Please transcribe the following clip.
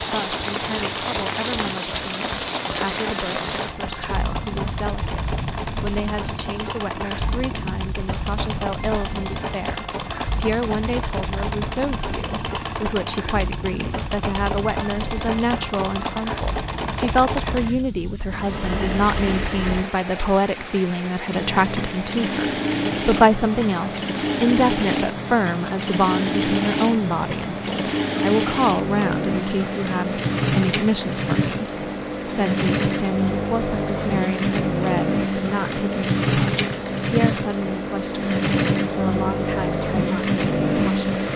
Thus these had a trouble ever memorable to me, after the birth of their first child, who was delicate, when they had to change the wet nurse 3 times, and Natásha fell ill from despair. Pierre one day told her Rousseau's view, with which she quite agreed, that to have a wet nurse is unnatural and harmful. She felt that her unity with her husband was not maintained by the poetic feeling that had attracted him to her, but by something else, indefinite but firm as the bond between her own body and soul. "I will call round in case you have any commissions for me," said he, standing before Princess Mary turning red and not taking his seat. Pierre suddenly flushed crimson, and for a long time tried not to look at Natásha.